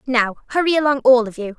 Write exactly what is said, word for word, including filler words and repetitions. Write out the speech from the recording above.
Now, hurry along all of you.